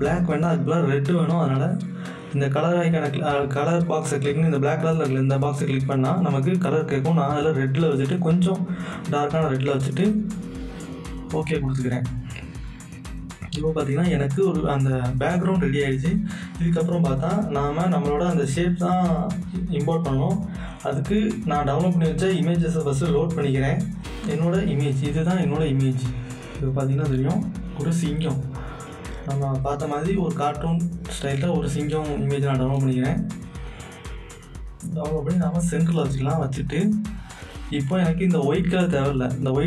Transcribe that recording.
Black வேணால் அதுக்கு பதிலாக ரெட்டு வேணும். அதனால் இந்த கலர் பாக்ஸை கிளிக் பண்ணி இந்த பிளாக் கலரில் இருக்கிற இந்த பாக்ஸை கிளிக் பண்ணால் நமக்கு கலர் கேட்கும். நான் அதில் ரெட்டில் வச்சுட்டு கொஞ்சம் டார்க்கான ரெட்டில் வச்சுட்டு ஓகே கொடுத்துக்கிறேன். இப்போ பார்த்திங்கன்னா எனக்கு ஒரு அந்த பேக்ரவுண்ட் ரெடி ஆகிடுச்சு. இதுக்கப்புறம் பார்த்தா நம்மளோட அந்த ஷேப் தான் இம்போர்ட் பண்ணணும். அதுக்கு நான் டவுன்லோட் பண்ணி வச்ச இமேஜஸை ஃபஸ்ட்டு லோட் பண்ணிக்கிறேன். என்னோடய இமேஜ் இதுதான் என்னோடய இமேஜ். இது பார்த்திங்கன்னா தெரியும், ஒரு சிங்கம். நம்ம பார்த்த மாதிரி ஒரு கார்ட்டூன் ஸ்டைலில் ஒரு சிங்கம் இமேஜ் நான் டவுன்லோட் பண்ணிக்கிறேன். டவுன்லோட் பண்ணி நாம் சென்டரில் வச்சுக்கலாம். வச்சுட்டு இப்போ எனக்கு இந்த ஒயிட் கலர் தேவையில்லை. இந்த